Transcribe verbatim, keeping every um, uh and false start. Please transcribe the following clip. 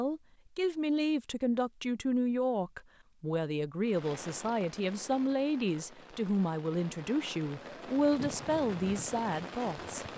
give me leave to conduct you to New York, where the agreeable society of some ladies, to whom I will introduce you, will dispel these sad thoughts.